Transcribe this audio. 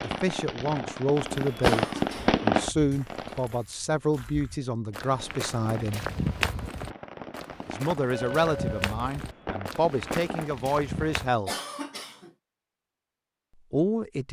The fish at once rose to the bait, and soon Bob had several beauties on the grass beside him. His mother is a relative of mine, and Bob is taking a voyage for his health. Oh, it